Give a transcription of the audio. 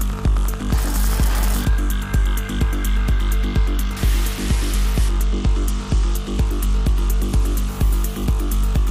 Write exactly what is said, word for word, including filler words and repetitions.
(no speech)